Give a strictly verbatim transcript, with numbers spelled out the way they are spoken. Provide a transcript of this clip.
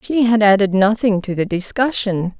He had added nothing to the discussion.